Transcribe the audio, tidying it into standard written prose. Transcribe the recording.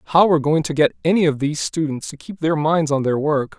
How we're going to get any of these students to keep their minds on their work